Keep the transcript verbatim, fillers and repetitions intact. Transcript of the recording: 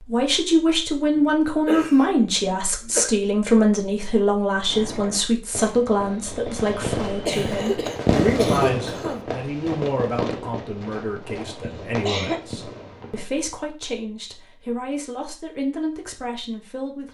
"Why should you wish to win one corner of mine?" she asked, stealing from underneath her long lashes one sweet, subtle glance that was like fire to him. He realized that he knew more about the Compton murder case than anyone else. Her face quite changed. Her eyes lost their indolent expression and filled with